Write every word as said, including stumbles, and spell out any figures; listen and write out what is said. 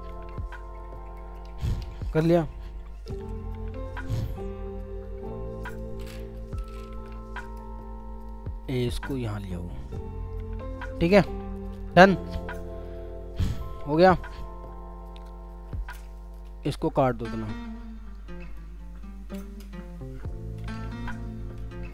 कर लिया। इसको यहाँ लिया हूँ, ठीक है, डन हो गया। इसको काट दो इतना,